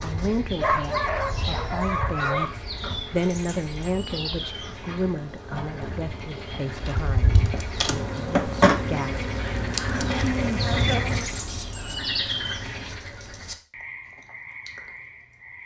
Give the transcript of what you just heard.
lantern cap of fire flames, then another lantern which glimmered on a deathly face behind. Rex gasped.